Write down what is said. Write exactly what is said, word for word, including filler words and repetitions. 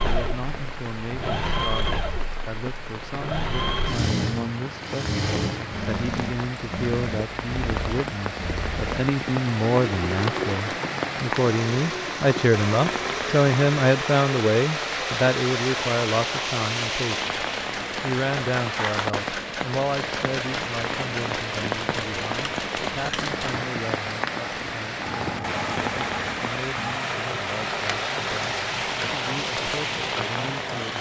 I was not into a major project. I looked for some good time on this festival that he began to feel that he was witness of anything more than natural. Accordingly, I cheered him up, telling him I had found a way, but that it would require lots of time and patience. He ran down to our help, and while I steadied my trembling companion from behind, the captain finally led him up the plank towards the waterhole and made him for his life raft abreast, with a view of course of any further